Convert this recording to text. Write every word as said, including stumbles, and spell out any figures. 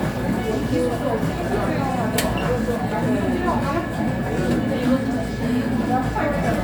(no speech)